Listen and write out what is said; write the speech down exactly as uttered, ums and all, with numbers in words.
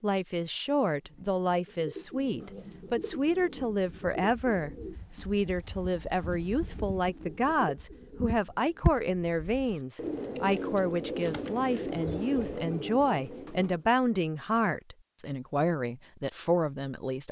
Life is short, though life is sweet, but sweeter to live forever, sweeter to live ever youthful like the gods, who have ichor in their veins, ichor which gives life and youth and joy and a bounding heart. An inquiry that four of them at least